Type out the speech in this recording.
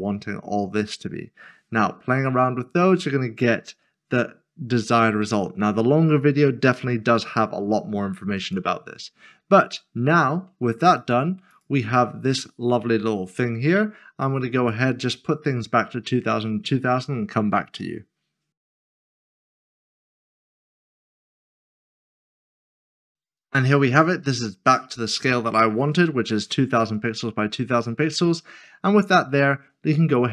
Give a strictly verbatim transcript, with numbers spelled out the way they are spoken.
wanting all this to be. Now, playing around with those, you're going to get the desired result. Now, the longer video definitely does have a lot more information about this. But now, with that done, we have this lovely little thing here. I'm going to go ahead, just put things back to two thousand, two thousand and come back to you. And here we have it. This is back to the scale that I wanted, which is two thousand pixels by two thousand pixels. And with that there, you can go ahead